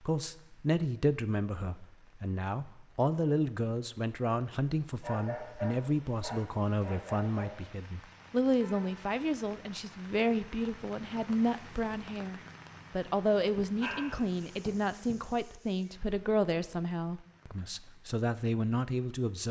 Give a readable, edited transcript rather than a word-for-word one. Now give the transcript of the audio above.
Of course Neddy did remember her, and now all the little girls went around hunting for fun in every possible corner where fun might be hidden. Lily is only 5 years old, and she's very beautiful and had nut brown hair. But although it was neat and clean, it did not seem quite the thing to put a girl there somehow. So that they were not able to observe